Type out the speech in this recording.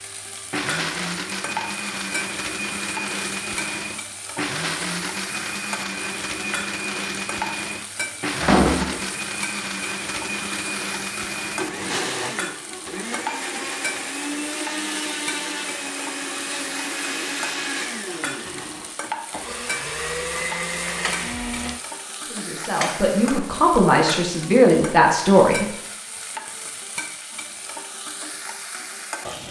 But you have compromised her severely with that story.